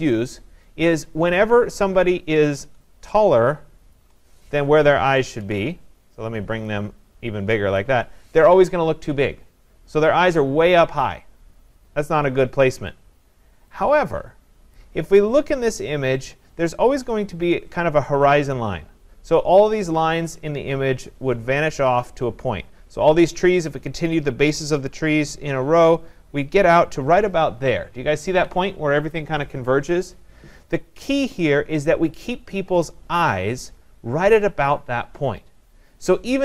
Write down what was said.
use is whenever somebody is taller than where their eyes should be, so let me bring them even bigger like that, they're always going to look too big. So their eyes are way up high. That's not a good placement. However, if we look in this image, there's always going to be kind of a horizon line. So all of these lines in the image would vanish off to a point. So all these trees, if we continued the bases of the trees in a row, we'd get out to right about there. Do you guys see that point where everything kind of converges? The key here is that we keep people's eyes right at about that point. So even